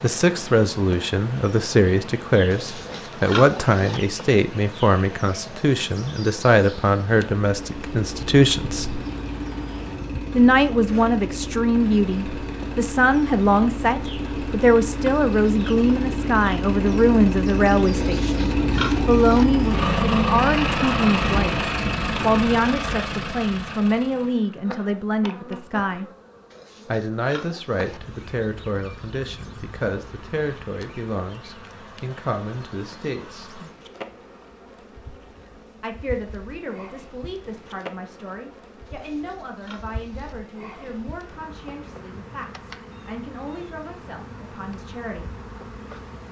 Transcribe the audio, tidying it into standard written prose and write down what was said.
The sixth resolution of the series declares at what time a state may form a constitution and decide upon her domestic institutions. The night was one of extreme beauty. The sun had long set, but there was still a rosy gleam in the sky over the ruins of the railway station. Below me was the city already twinkling with lights, while beyond it stretched the plains for many a league until they blended with the sky. I deny this right to the territorial condition, because the territory belongs in common to the states. I fear that the reader will disbelieve this part of my story, yet in no other have I endeavored to adhere more conscientiously to facts, and can only throw myself upon his charity.